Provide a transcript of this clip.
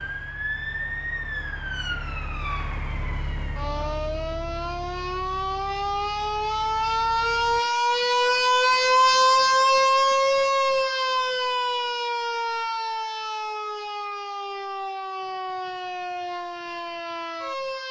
(no speech)